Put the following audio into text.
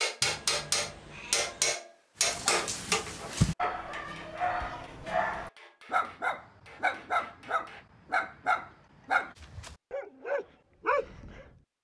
(no speech)